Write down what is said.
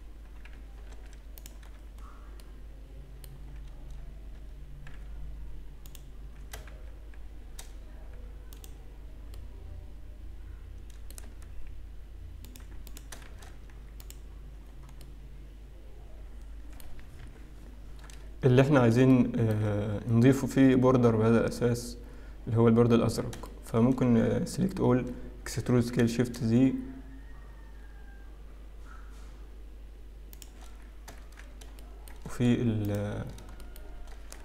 اللي احنا عايزين نضيفه فيه بوردر بهذا الاساس اللي هو البورد الازرق، فممكن select all extrude scale shift Z وفي